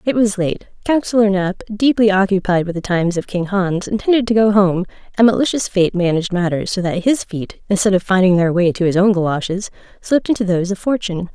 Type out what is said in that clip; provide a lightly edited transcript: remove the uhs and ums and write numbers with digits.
It was late. Counselor Knapp, deeply occupied with the times of King Hans, intended to go home, and malicious fate managed matters so that his feet, instead of finding their way to his own galoshes, slipped into those of Fortune.